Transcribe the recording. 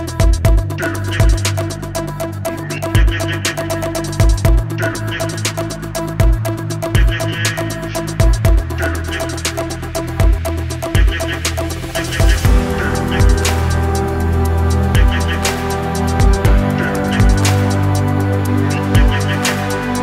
(no speech)